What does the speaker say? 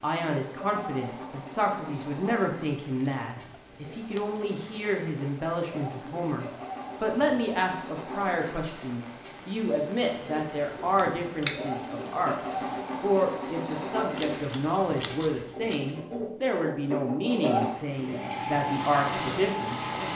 Ion is confident that Socrates would never think him mad if he could only hear his embellishments of Homer. But let me ask a prior question. You admit that there are differences of arts, for if the subject of knowledge were the same, there would be no meaning in saying that the arts were different.